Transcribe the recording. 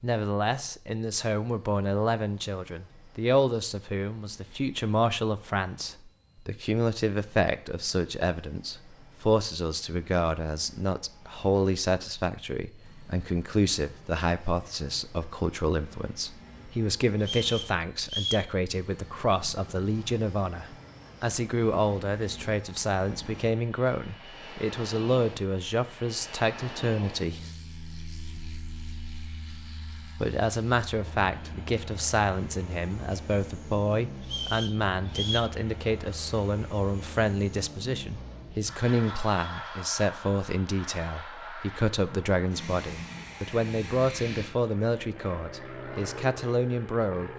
Nevertheless, in this home were born 11 children, the oldest of whom was the future Marshal of France. The cumulative effect of such evidence forces us to regard as not wholly satisfactory and conclusive the hypothesis of cultural influence. He was given official thanks and decorated with the Cross of the Legion of Honor. As he grew older, this trait of silence became ingrown. It was allured to as Joffre's taciturnity. But as a matter of fact, the gift of silence in him, as both a boy and man, did not indicate a sullen or unfriendly disposition. His cunning plan is set forth in detail. He cut up the dragon's body, but when they brought him before the military court, his Catalonian brogue